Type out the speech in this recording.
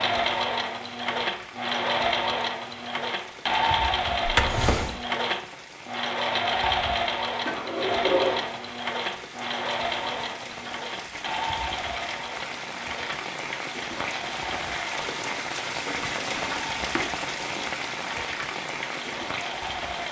(no speech)